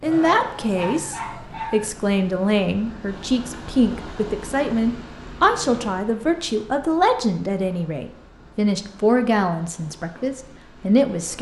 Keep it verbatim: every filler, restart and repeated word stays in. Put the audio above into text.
"In that case," exclaimed Elaine, her cheeks pink with excitement, "I shall try the virtue of the legend at any rate." Finished four gallons since breakfast, and it was